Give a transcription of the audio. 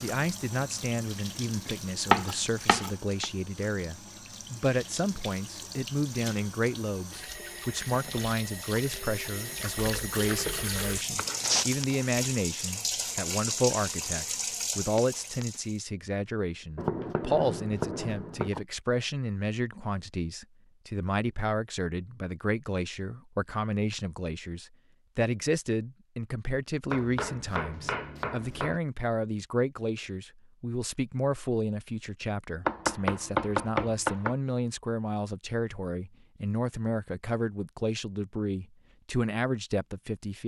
The ice did not stand with an even thickness over the surface of the glaciated area, but at some points it moved down in great lobes, which marked the lines of greatest pressure as well as the greatest accumulation. Even the imagination, that wonderful architect, with all its tendencies to exaggeration, palls in its attempt to give expression in measured quantities to the mighty power exerted by the great glacier or combination of glaciers that existed in comparatively recent times. Of the carrying power of these great glaciers, we will speak more fully in a future chapter. It estimates that there is not less than 1 million square miles of territory in North America covered with glacial debris to an average depth of 50 feet.